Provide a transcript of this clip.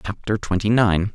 Chapter 29.